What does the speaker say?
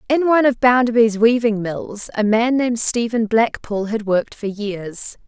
In one of Bounderby's weaving mills, a man named Stephen Blackpool had worked for years.